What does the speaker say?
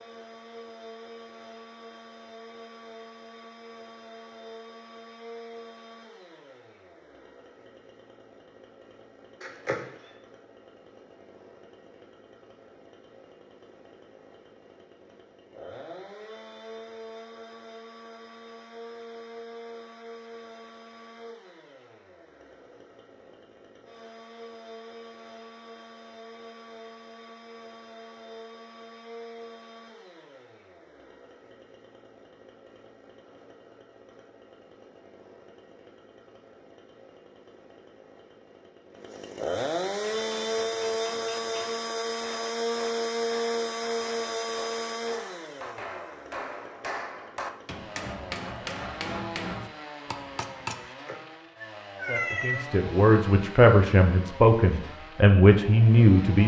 Against it words which Feversham had spoken, and which he knew to be